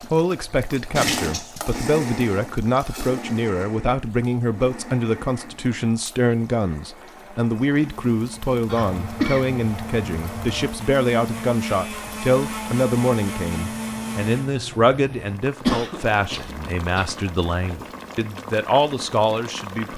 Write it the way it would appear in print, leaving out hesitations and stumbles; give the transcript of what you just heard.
Hull expected capture, but the Belvidera could not approach nearer without bringing her boats under the Constitution's stern guns, and the wearied crews toiled on, towing and kedging, the ships barely out of gunshot, till another morning came. And in this rugged and difficult fashion they mastered the language, that all the scholars should be